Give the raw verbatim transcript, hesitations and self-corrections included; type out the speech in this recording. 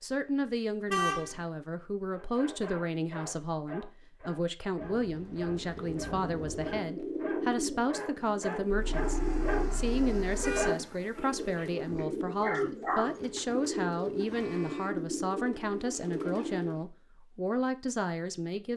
Certain of the younger nobles, however, who were opposed to the reigning House of Holland, of which Count William, young Jacqueline's father, was the head, had espoused the cause of the merchants, seeing in their success greater prosperity and wealth for Holland. But it shows how, even in the heart of a sovereign countess and a girl general, warlike desires may give